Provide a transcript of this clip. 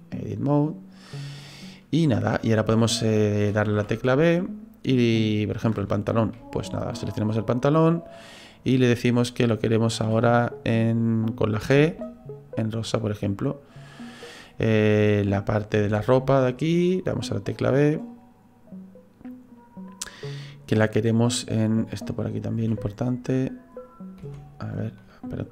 Edit Mode. Y nada, y ahora podemos darle la tecla B y, por ejemplo, el pantalón. Pues nada, seleccionamos el pantalón y le decimos que lo queremos ahora con la G, en rosa, por ejemplo. La parte de la ropa de aquí, damos a la tecla B. Que la queremos en esto por aquí también, importante. A ver, espera.